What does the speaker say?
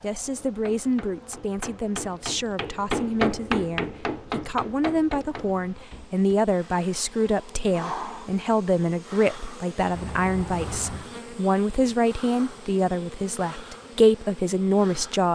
Just as the brazen brutes fancied themselves sure of tossing him into the air, he caught one of them by the horn and the other by his screwed-up tail, and held them in a grip like that of an iron vice, one with his right hand, the other with his left. The gape of his enormous jaws